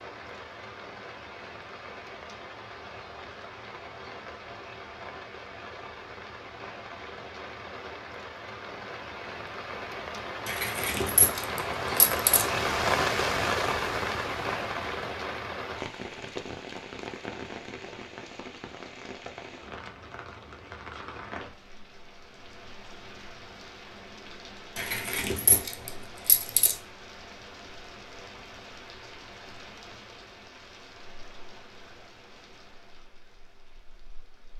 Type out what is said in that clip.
(no speech)